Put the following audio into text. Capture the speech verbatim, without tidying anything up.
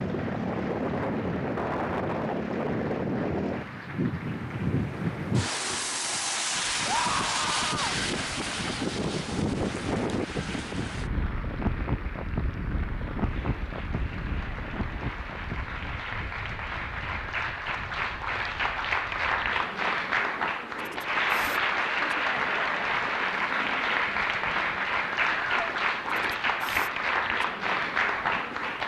(no speech)